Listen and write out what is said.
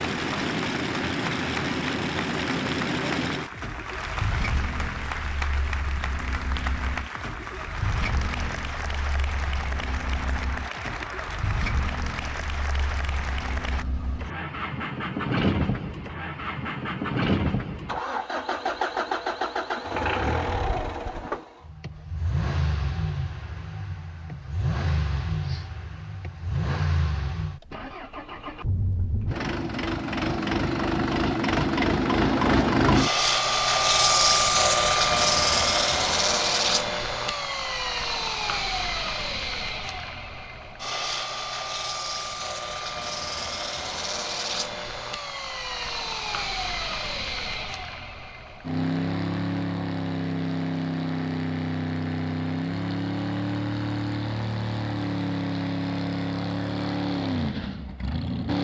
(no speech)